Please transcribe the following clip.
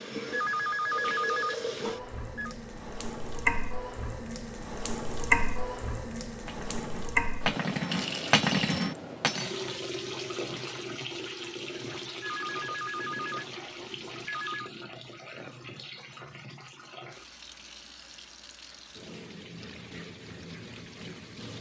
(no speech)